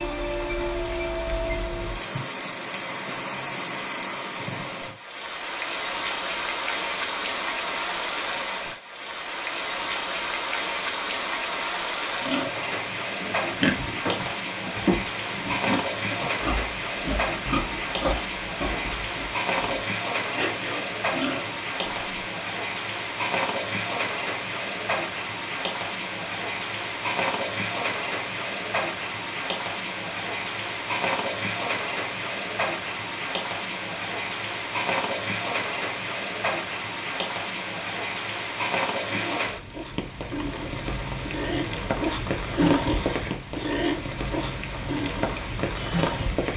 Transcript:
(no speech)